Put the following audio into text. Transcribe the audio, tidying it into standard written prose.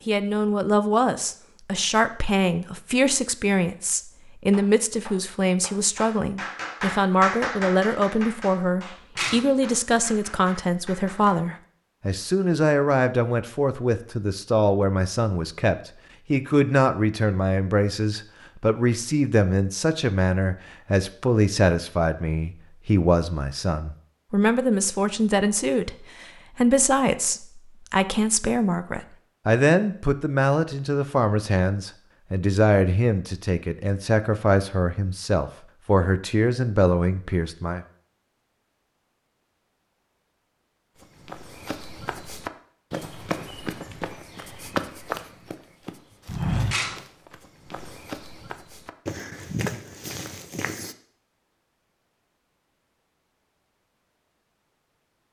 He had known what love was, a sharp pang, a fierce experience, in the midst of whose flames he was struggling. They found Margaret with a letter open before her, eagerly discussing its contents with her father. As soon as I arrived, I went forthwith to the stall where my son was kept. He could not return my embraces, but received them in such a manner as fully satisfied me he was my son. Remember the misfortunes that ensued. And besides, I can't spare Margaret. I then put the mallet into the farmer's hands, and desired him to take it and sacrifice her himself, for her tears and bellowing pierced my...